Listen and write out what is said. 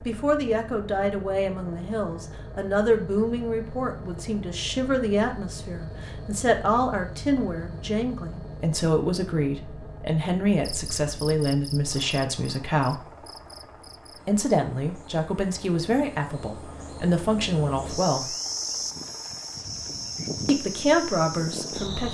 Before the echo died away among the hills, another booming report would seem to shiver the atmosphere and set all our tinware jangling. And so it was agreed, and Henriette successfully landed Mrs. Schatzmu's cow. Incidentally, Jakubinski was very affable, and the function went off well. Keep the camp robbers from